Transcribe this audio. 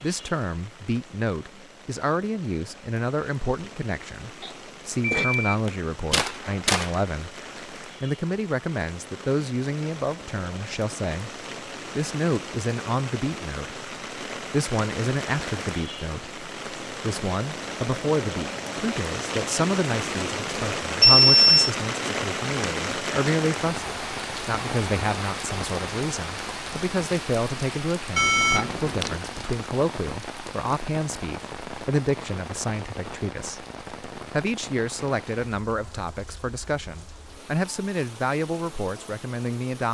This term, beat note, is already in use in another important connection. See Terminology Report, 1911. And the committee recommends that those using the above term shall say, this note is an on-the-beat note. This one is an after-the-beat note. This one, a before-the-beat. Truth is that some of the niceties of expression upon which consonants are taken are merely fussy, not because they have not some sort of reason, but because they fail to take into account the practical difference between colloquial or offhand speak and the diction of a scientific treatise. Have each year selected a number of topics for discussion, and have submitted valuable reports recommending the adoption